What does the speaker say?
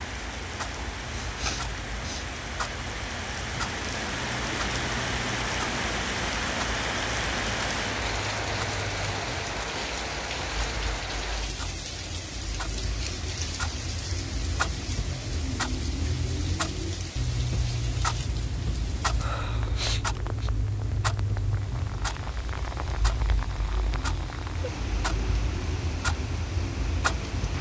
(no speech)